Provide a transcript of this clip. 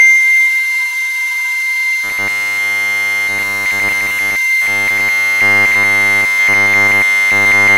(no speech)